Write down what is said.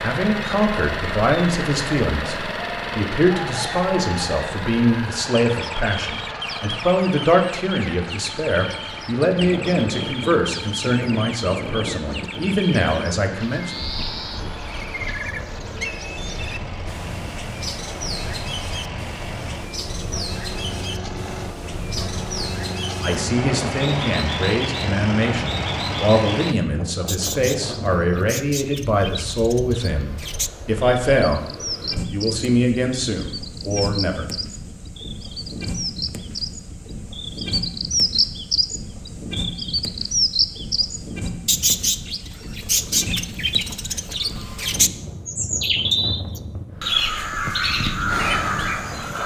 Having conquered the violence of his feelings, he appeared to despise himself for being the slave of passion, and quelling the dark tyranny of despair, he led me again to converse concerning myself personally, even now as I commenced. I see his thin hand raised in animation, while the lineaments of his face are irradiated by the soul within. If I fail, you will see me again soon, or never.